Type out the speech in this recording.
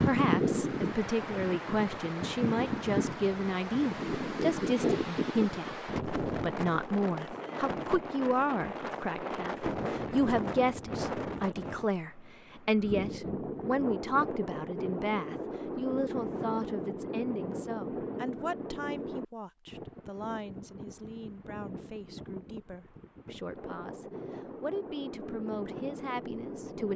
Perhaps, if particularly questioned, she might just give an idea, just distantly hint at, but not more. "How quick you are!" cried Pat. "You have guessed it, I declare. And yet, when we talked about it in Bath, you little thought of its ending so." And what time he watched, the lines in his lean brown face grew deeper. Short pause. Would it be to promote his happiness, to